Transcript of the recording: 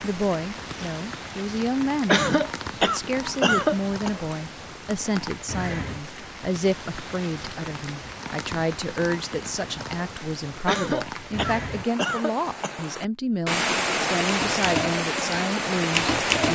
The boy, no, he was a young man now, but scarcely looked more than a boy, assented silently, as if afraid to utter them. I tried to urge that such an act was improbable, in fact against the law. His empty mill, standing beside one of its silent looms, and